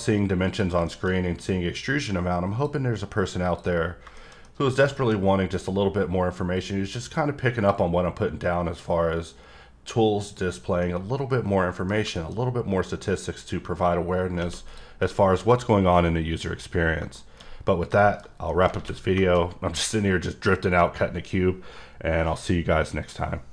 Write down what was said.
seeing dimensions on screen and seeing extrusion amount, I'm hoping there's a person out there who is desperately wanting just a little bit more information, who's just kind of picking up on what I'm putting down as far as tools displaying a little bit more information, a little bit more statistics to provide awareness as far as what's going on in the user experience. But with that, I'll wrap up this video. I'm just sitting here just drifting out, cutting a cube, and I'll see you guys next time.